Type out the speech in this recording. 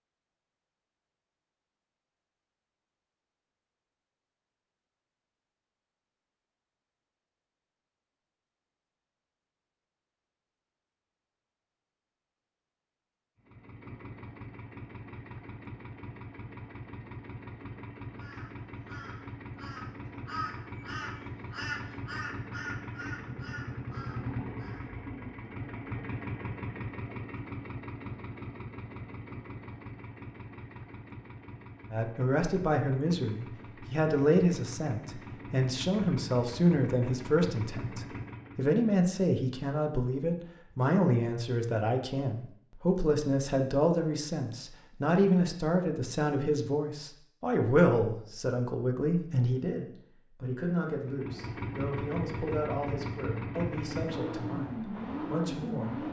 Arrested by her misery, he had delayed his ascent, and shown himself sooner than his first intent. If any man say he cannot believe it, my only answer is that I can. Hopelessness had dulled every sense, not even a start at the sound of his voice. "I will," said Uncle Wiggily, and he did. But he could not get loose, though he almost pulled out all his fur. "I'll be subject to mine. Much more.